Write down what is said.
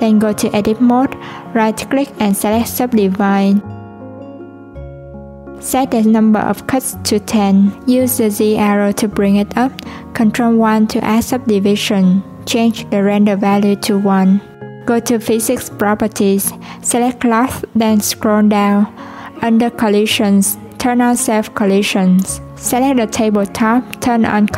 Then go to Edit Mode, right-click and select Subdivide. Set the number of cuts to 10. Use the Z arrow to bring it up. Ctrl 1 to add subdivision. Change the render value to 1. Go to Physics Properties, select Cloth, then scroll down. Under Collisions, turn on Self Collisions. Select the tabletop, turn on